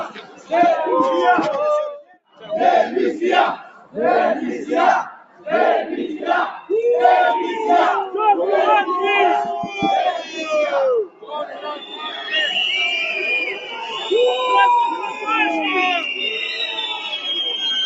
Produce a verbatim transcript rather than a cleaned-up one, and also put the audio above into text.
(no speech)